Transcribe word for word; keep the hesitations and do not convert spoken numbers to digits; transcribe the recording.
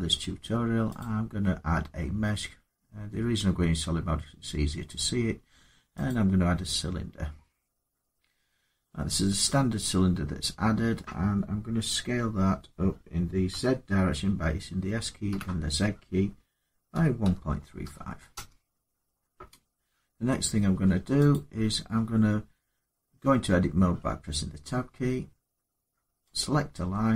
this tutorial, I'm going to add a mesh. Uh, the reason I'm going in solid mode is it's easier to see it, and I'm going to add a cylinder. Now, this is a standard cylinder that's added, and I'm going to scale that up in the Z direction by using the S key and the Z key by one point three five. The next thing I'm going to do is I'm going to go into edit mode by pressing the tab key, select a line,